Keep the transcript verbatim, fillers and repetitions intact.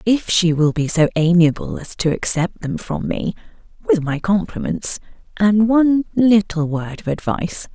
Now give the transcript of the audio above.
if she will be so amiable as to accept them from me, with my compliments, and one little word of advice.